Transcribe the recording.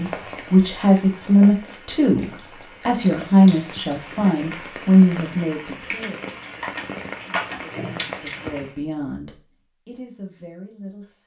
which has its limits too, as your highness shall find when you have made the voyage beyond. It is a very little